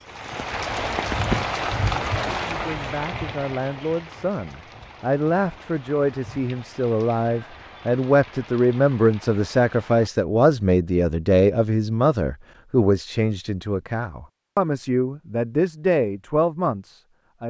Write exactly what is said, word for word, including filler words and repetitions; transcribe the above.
Back is our landlord's son. I laughed for joy to see him still alive, and wept at the remembrance of the sacrifice that was made the other day of his mother, who was changed into a cow. I promise you that this day, twelve months, I